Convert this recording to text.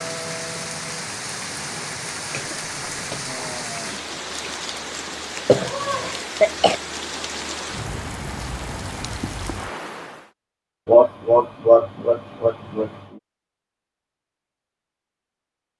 What?